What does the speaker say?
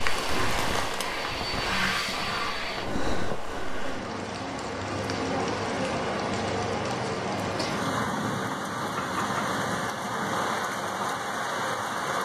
(no speech)